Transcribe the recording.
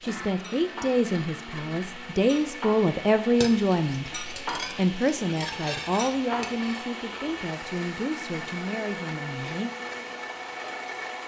She spent 8 days in his palace, days full of every enjoyment. And Percinet tried all the arguments he could think of to induce her to marry him only